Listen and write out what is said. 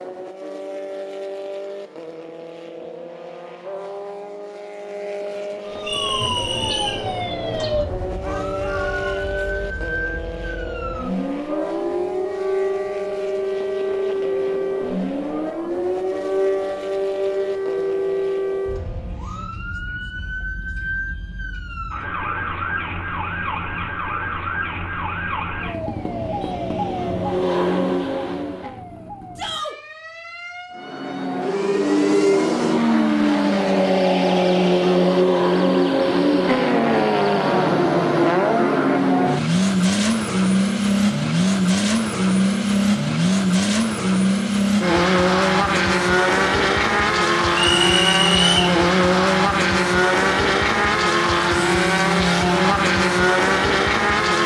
(no speech)